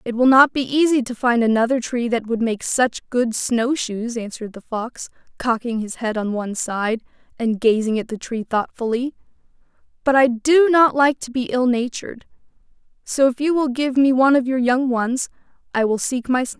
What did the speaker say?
"It will not be easy to find another tree that would make such good snowshoes," answered the fox, cocking his head on one side and gazing at the tree thoughtfully. "But I do not like to be ill-natured. So if you will give me one of your young ones, I will seek my